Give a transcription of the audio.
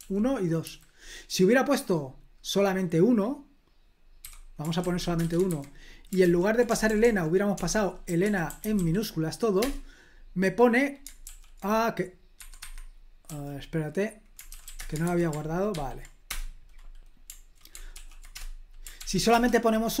1 y 2. Si hubiera puesto solamente 1, vamos a poner solamente 1, y en lugar de pasar Elena hubiéramos pasado Elena en minúsculas todo, me pone... espérate, que no lo había guardado, vale. Si solamente ponemos